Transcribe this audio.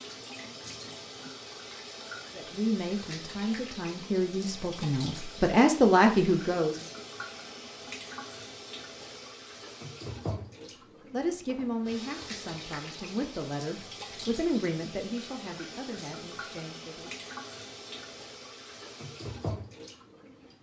that we may from time to time hear you spoken of. But as the lackey who goes, let us give him only half the sum promised him with the letter, with an agreement that he shall have the other half in exchange for this.